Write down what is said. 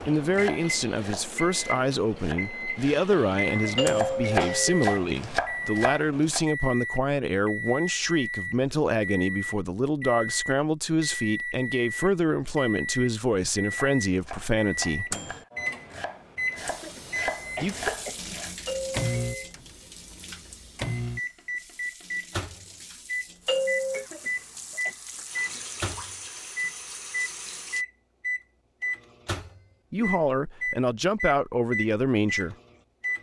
In the very instant of his first eye's opening, the other eye and his mouth behave similarly, the latter loosing upon the quiet air one shriek of mental agony before the little dog scrambled to his feet and gave further employment to his voice in a frenzy of profanity. You holler, and I'll jump out over the other manger.